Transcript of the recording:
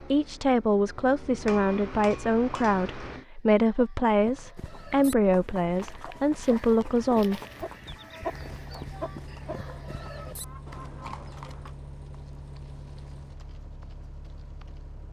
Each table was closely surrounded by its own crowd, made up of players, embryo players, and simple lookers-on.